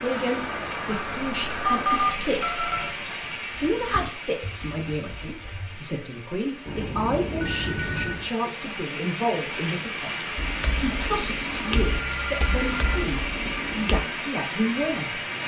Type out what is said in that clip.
again, before she had this fit. You never had fits, my dear, I think, he said to the Queen. If I or she should chance to be involved in this affair, he trusts to you to set them free, exactly as we were.